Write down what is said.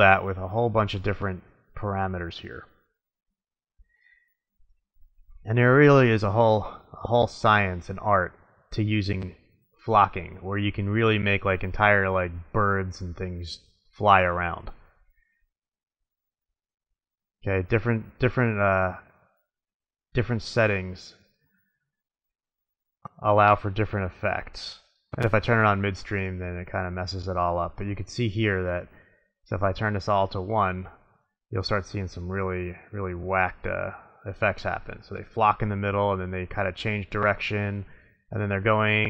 that with a whole bunch of different parameters here. And there really is a whole science and art to using flocking, where you can really make like entire like birds and things fly around. Okay, different settings allow for different effects. And if I turn it on midstream, then it kind of messes it all up. But you can see here that, so if I turn this all to 1, you'll start seeing some really whacked effects happen. So they flock in the middle, and then they kind of change direction, and then they're going